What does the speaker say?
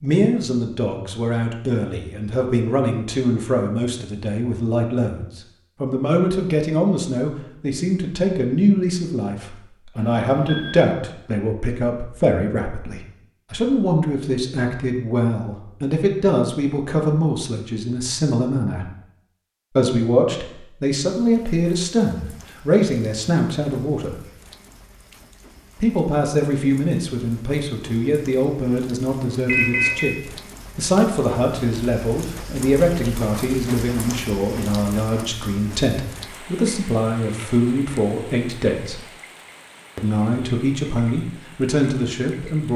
Mears and the dogs were out early and have been running to and fro most of the day with light loads. From the moment of getting on the snow, they seem to take a new lease of life, and I haven't a doubt they will pick up very rapidly. I shouldn't wonder if this acted well, and if it does, we will cover more sledges in a similar manner. As we watched, they suddenly appeared astern, raising their snouts out of water. People pass every few minutes within a pace or two, yet the old bird has not deserted its chick. The site for the hut is levelled, and the erecting party is living on shore in our large green tent, with a supply of food for 8 days. I took each a pony, returned to the ship, and brought